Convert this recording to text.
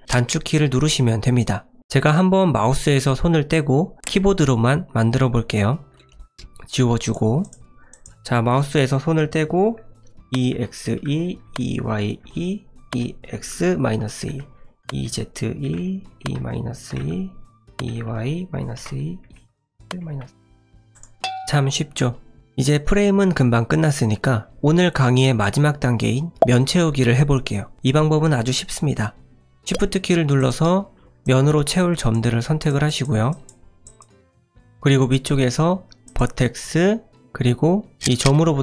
단축키를 누르시면 됩니다. 제가 한번 마우스에서 손을 떼고 키보드로만 만들어 볼게요. 지워주고, 자, 마우스에서 손을 떼고 EXE, EYE, EX-E, EZE, E-E, EY-E, 참 쉽죠? 이제 프레임은 금방 끝났으니까 오늘 강의의 마지막 단계인 면 채우기를 해볼게요. 이 방법은 아주 쉽습니다. Shift 키를 눌러서 면으로 채울 점들을 선택을 하시고요. 그리고 위쪽에서 버텍스, 그리고 이 점으로부터